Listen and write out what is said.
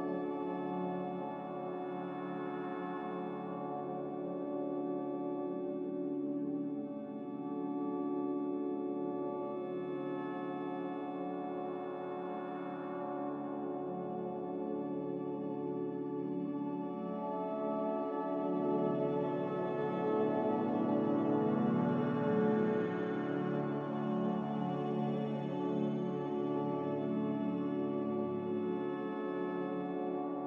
(no speech)